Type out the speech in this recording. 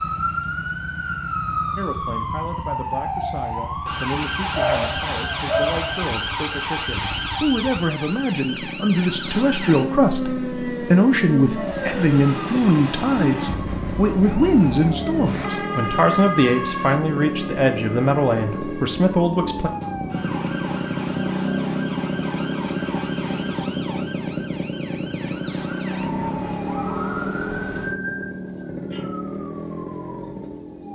Aeroplane piloted by the Black Messiah, and in the seat behind the pilot is the white girl, Paper Kitchen. Who would ever have imagined, under this terrestrial crust, an ocean with ebbing and flowing tides, with winds and storms? When Tarzan of the Apes finally reached the edge of the Meadowland, where Smith Oldwick's